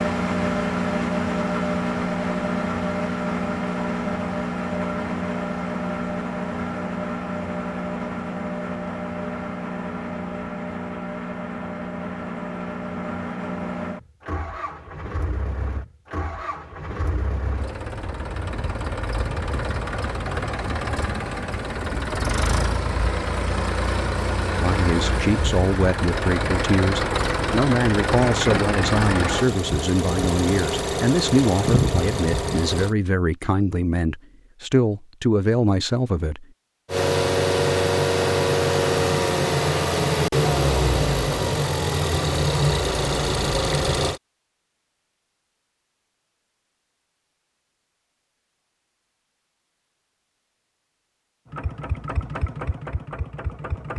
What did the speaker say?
Cheeks all wet with grateful tears. No man recalls so well as I your services in bygone years, and this new offer, I admit, is very, very kindly meant. Still, to avail myself of it,